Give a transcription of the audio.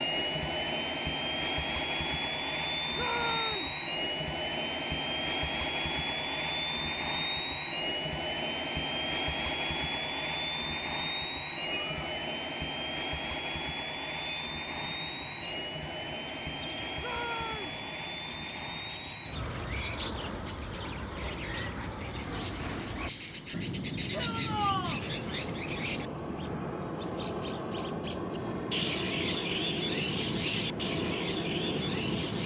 (no speech)